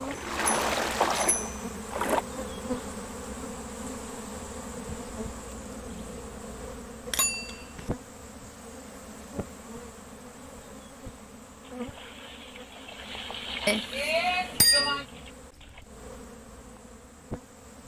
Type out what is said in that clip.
(no speech)